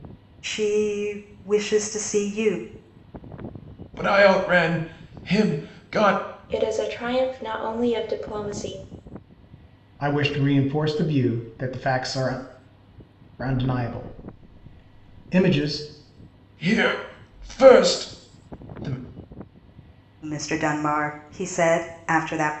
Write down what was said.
She wishes to see you. But I outran him, God. It is a triumph not only of diplomacy. I wish to reinforce the view that the facts are undeniable. Images. Here, first. Mr. Dunbar, he said after that